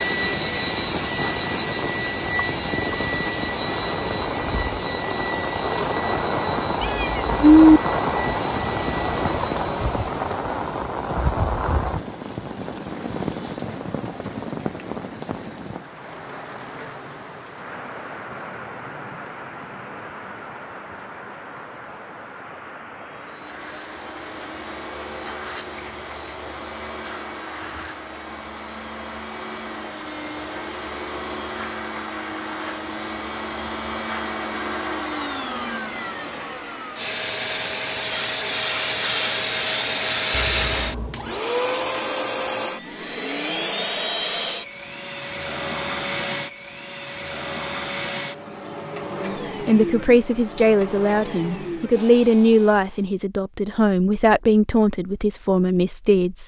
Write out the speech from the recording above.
And the caprice of his jailers allowed him, he could lead a new life in his adopted home without being taunted with his former misdeeds.